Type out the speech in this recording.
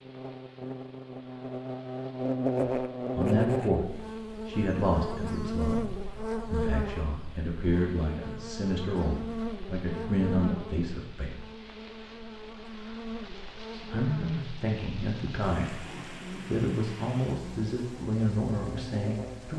On Act 4, she had lost Edward's love. Her Hackshaw had appeared like a sinister omen, like a grin on the face of fate. I remember thinking at the time that it was almost as if Leonora was saying,